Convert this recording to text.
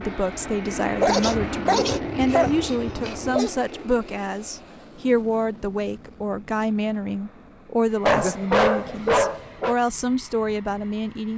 the books they desired their mother to read, and they usually took some such book as Here Ward the Wake, or Guy Mannering, or The Last of the Mohicans, or else some story about a man eating